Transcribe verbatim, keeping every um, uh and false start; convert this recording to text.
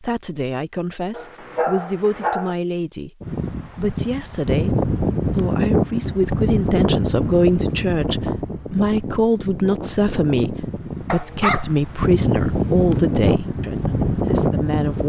Saturday, I confess, was devoted to my lady, but yesterday, though I rose with good intentions of going to church, my cold would not suffer me, but kept me prisoner all the day. As the man of